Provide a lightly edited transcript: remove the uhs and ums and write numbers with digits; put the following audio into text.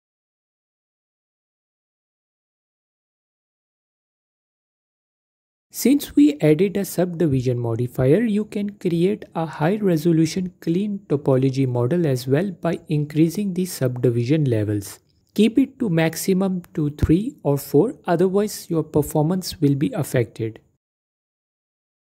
Since we added a subdivision modifier, you can create a high-resolution clean topology model as well by increasing the subdivision levels. Keep it to maximum to 3 or 4, otherwise your performance will be affected.